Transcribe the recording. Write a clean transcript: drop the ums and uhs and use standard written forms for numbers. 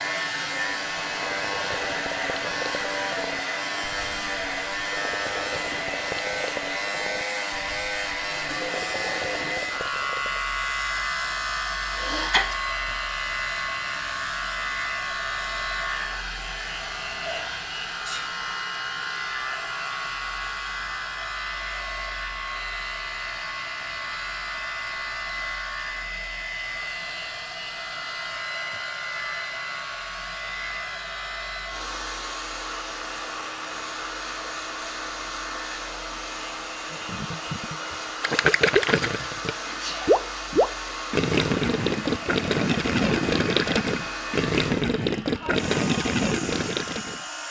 (no speech)